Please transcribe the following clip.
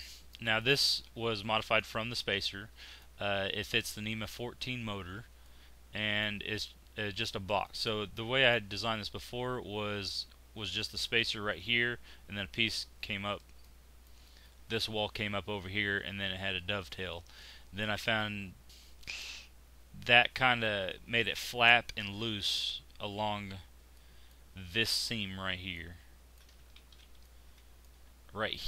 Now this was modified from the spacer. It fits the NEMA 14 motor and is just a box. So the way I had designed this before was just the spacer right here, and then a piece came up, this wall came up over here, and then it had a dovetail. Then I found that kind of made it flap and loose along this seam right here.